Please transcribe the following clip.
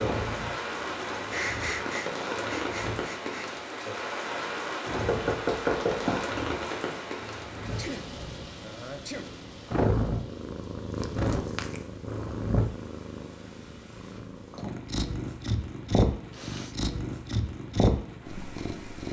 (no speech)